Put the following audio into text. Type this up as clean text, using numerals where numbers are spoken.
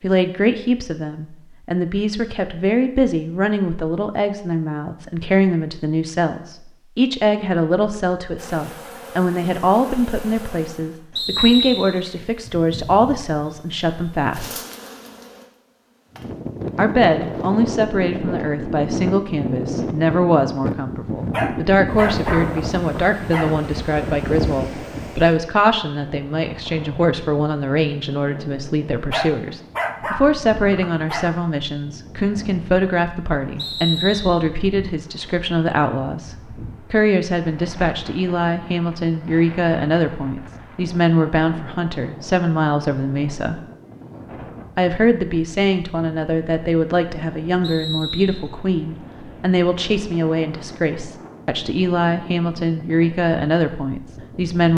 He laid great heaps of them, and the bees were kept very busy running with the little eggs in their mouths and carrying them into the new cells. Each egg had a little cell to itself, and when they had all been put in their places, the queen gave orders to fix doors to all the cells and shut them fast. Our bed, only separated from the earth by a single canvas, never was more comfortable. The dark horse appeared to be somewhat darker than the one described by Griswold, but I was cautioned that they might exchange a horse for one on the range in order to mislead their pursuers. Before separating on our several missions, Coonskin photographed the party, and Griswold repeated his description of the outlaws. Couriers had been dispatched to Ely, Hamilton, Eureka, and other points. These men were bound for Hunter, 7 miles over the mesa. I have heard the bees saying to one another that they would like to have a younger and more beautiful queen, and they will chase me away in disgrace. Dispatched to Ely, Hamilton, Eureka, and other points. These men